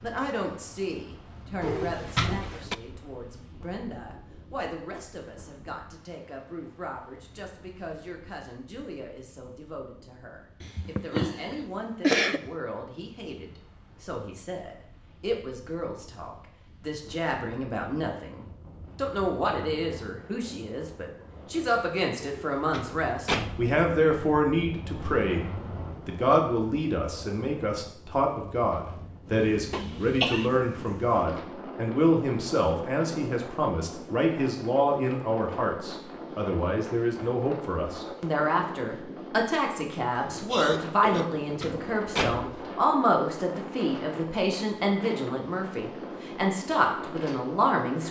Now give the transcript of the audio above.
But I don't see, turning rather snappishly towards Brenda, why the rest of us have got to take up Ruth Roberts just because your cousin Julia is so devoted to her. If there was any one thing in the world he hated, so he said, it was girls' talk, this jabbering about nothing. Don't know what it is or who she is, but she's up against it for a month's rest. We have therefore need to pray that God will lead us and make us taught of God, that is, ready to learn from God, and will himself, as he has promised, write his law in our hearts. Otherwise there is no hope for us. Thereafter, a taxicab swerved violently into the curbstone, almost at the feet of the patient and vigilant Murphy, and stopped with an alarming